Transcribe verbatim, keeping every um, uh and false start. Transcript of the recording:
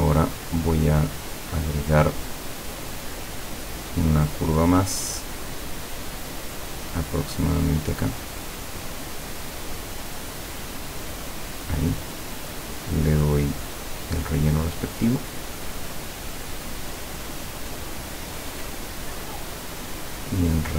Ahora voy a agregar una curva más, aproximadamente acá. Ahí le doy el relleno respectivo. Y en